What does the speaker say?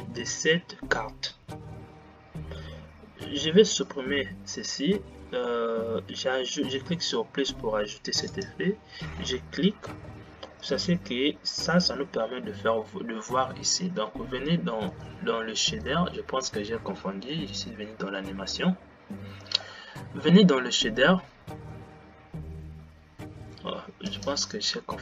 de cette carte. Je vais supprimer ceci. Je clique sur plus pour ajouter cet effet. Je clique. Sachez que ça nous permet de voir ici. Donc vous venez dans le shader. Je pense que j'ai confondu. Je suis venu dans l'animation. Venez dans le shader. Je pense que j'ai confondu.